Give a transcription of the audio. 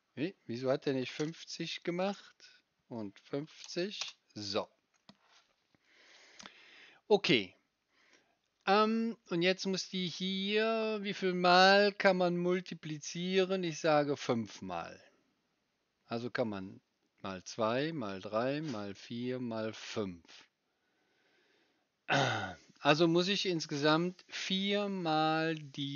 Wie? Wieso hat er nicht 50 gemacht? Und 50. So. Okay. Und jetzt muss die hier, wie viel Mal kann man multiplizieren? Ich sage 5 Mal. Also kann man mal 2, mal 3, mal 4, mal 5. Also muss ich insgesamt 4 mal die